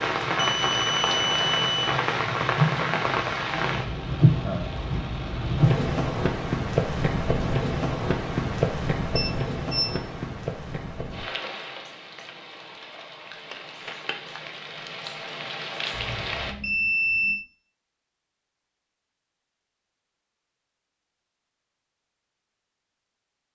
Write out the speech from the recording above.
(no speech)